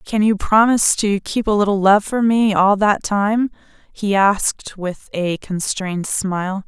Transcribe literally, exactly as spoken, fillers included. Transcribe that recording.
"Can you promise to keep a little love for me all that time?" he asked with a constrained smile.